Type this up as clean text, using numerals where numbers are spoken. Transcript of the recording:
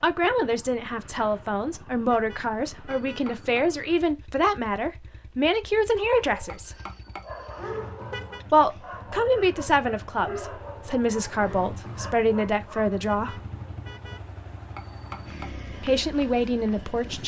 Our grandmothers didn't have telephones or motor cars or weekend affairs or even, for that matter, manicures and hairdressers. "Well, come and beat the 7 of clubs," said Mrs. Carr-Boldt, spreading the deck for the draw. Patiently waiting in the porch